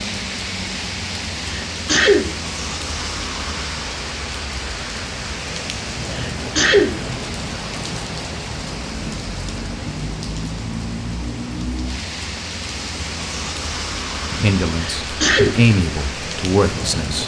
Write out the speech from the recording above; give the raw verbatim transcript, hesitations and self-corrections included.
Indolence, amiable to worthlessness.